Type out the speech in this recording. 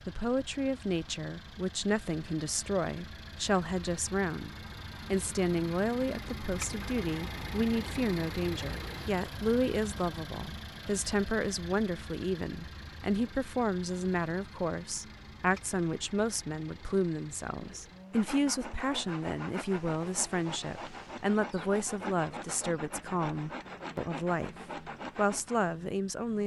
The poetry of nature, which nothing can destroy, shall hedge us round. And standing loyally at the post of duty, we need fear no danger. Yet Louis is lovable. His temper is wonderfully even, and he performs as a matter of course acts on which most men would plume themselves. Infuse with passion, then, if you will, this friendship, and let the voice of love disturb its calm of life, whilst love aims only